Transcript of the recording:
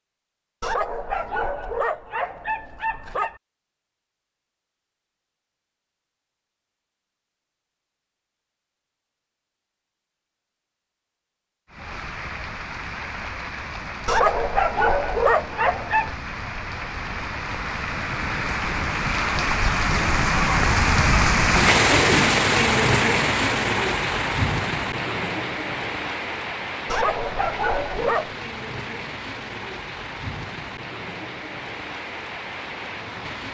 (no speech)